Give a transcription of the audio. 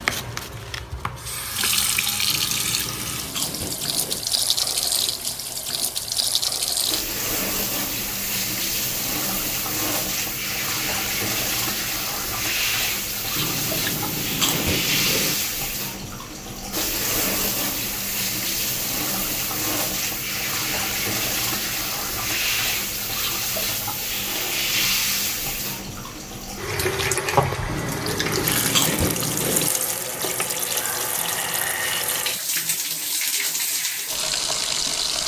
(no speech)